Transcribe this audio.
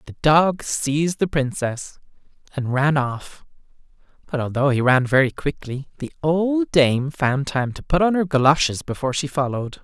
The dog seized the princess and ran off. But although he ran very quickly, the old dame found time to put on her galoshes before she followed.